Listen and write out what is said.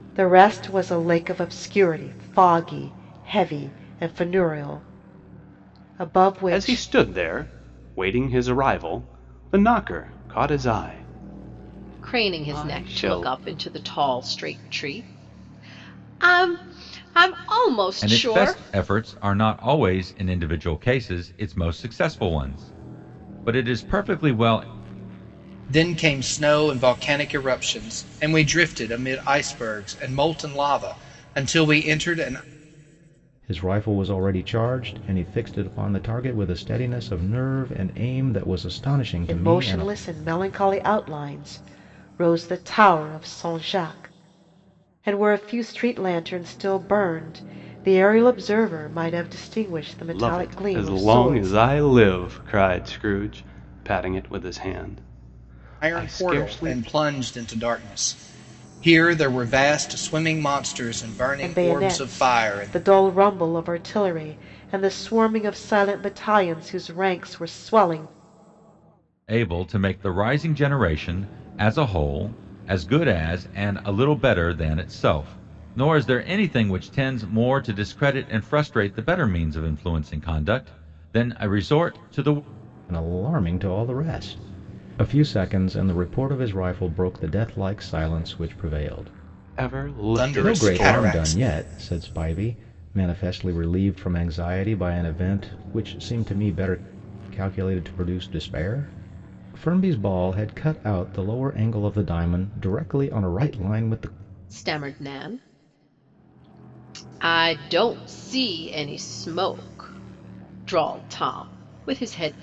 The rest was a lake of obscurity, foggy, heavy, and funereal, above which... As he stood there, waiting his arrival, the knocker caught his eye. Craning his neck to look up into the tall, straight tree. I'm almost sure... And its best efforts are not always, in individual cases, its most successful ones. But it is perfectly well... Then came snow and volcanic eruptions, and we drifted amid icebergs and molten lava until we entered an... His rifle was already charged, and he fixed it upon the target with a steadiness of nerve and aim that was astonishing to me. In motionless and melancholy outlines rose the tower of Saint-Jacques, and where a few street lanterns still burned, the aerial observer might have distinguished the metallic gleam of swords. As long as I live, cried Scrooge, patting it with his hand. Iron portal and plunged into darkness. Here there were vast swimming monsters and burning orbs of fire. The dull rumble of artillery and the swarming of silent battalions whose ranks were swelling. Able to make the rising generation, as a whole, as good as and a little better than itself. Nor is there anything which tends more to discredit and frustrate the better means of influencing conduct than a resort to the... and alarming to all the rest. A few seconds, and the report of his rifle broke the death-like silence which prevailed. No great harm done yet, said Spivey, manifestly relieved from anxiety by an event which seemed to me better calculated to produce despair. Firmby's ball had cut out the lower angle of the diamond directly on a right line with the... stammered Nan. I don't see any smoke, drawled Tom, with his head